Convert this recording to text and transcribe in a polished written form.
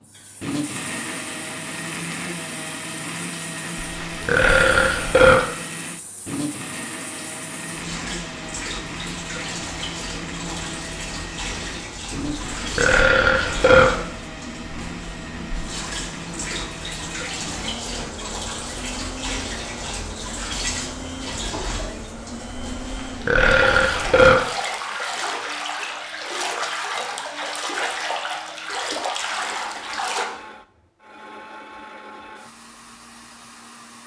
(no speech)